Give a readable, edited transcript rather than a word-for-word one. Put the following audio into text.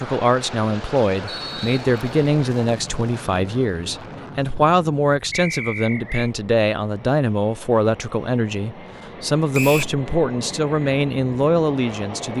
arts now employed made their beginnings in the next 25 years, and while the more extensive of them depend today on the dynamo for electrical energy, some of the most important still remain in loyal allegiance to the